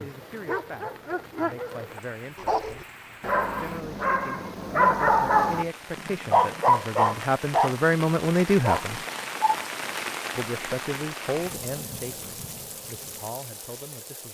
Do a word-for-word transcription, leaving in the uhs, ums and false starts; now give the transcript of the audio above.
is a curious fact that makes life very interesting. Generally speaking, none of us have any expectation that things are going to happen till the very moment when they do happen. Would respectively hold and sacred. Missus Hall had told them that this was